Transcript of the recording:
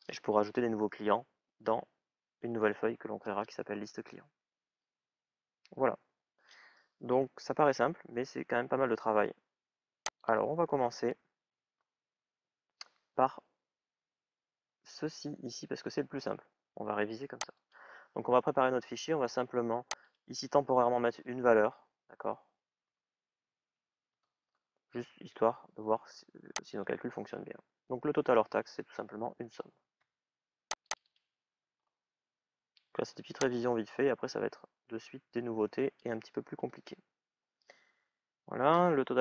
Et je pourrais ajouter des nouveaux clients dans une nouvelle feuille que l'on créera qui s'appelle liste client. Voilà. Donc ça paraît simple, mais c'est quand même pas mal de travail. Alors on va commencer par ceci ici, parce que c'est le plus simple. On va réviser comme ça. Donc on va préparer notre fichier, on va simplement ici temporairement mettre une valeur, d'accord? Juste histoire de voir si nos calculs fonctionnent bien. Donc le total hors taxe, c'est tout simplement une somme. Donc là c'est des petites révisions vite fait, et après ça va être de suite des nouveautés et un petit peu plus compliqué. Voilà, le total